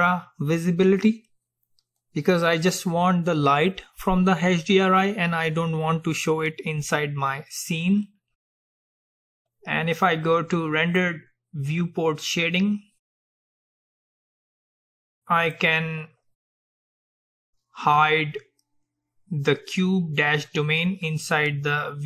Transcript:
visibility, because I just want the light from the HDRI and I don't want to show it inside my scene. And if I go to rendered viewport shading, I can hide the cube dash domain inside the